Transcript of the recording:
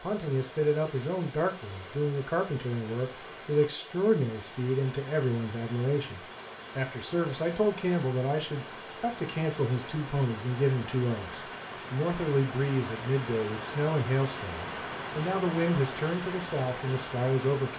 Ponting has fitted up his own darkroom, doing the carpentering work with extraordinary speed and to everyone's admiration. After service, I told Campbell that I should have to cancel his 2 ponies and give him 2 others. Northerly breeze at midday with snow and hailstones, and now the wind has turned to the south and the sky is overcast.